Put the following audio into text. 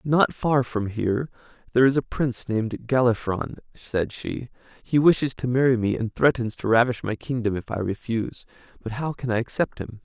"Not far from here there is a prince named Galifron," said she. "He wishes to marry me and threatens to ravish my kingdom if I refuse. But how can I accept him?"